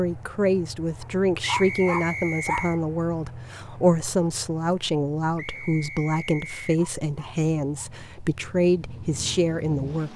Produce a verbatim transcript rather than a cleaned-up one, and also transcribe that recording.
crazed with drink, shrieking anathemas upon the world, or some slouching lout whose blackened face and hands betrayed his share in the work.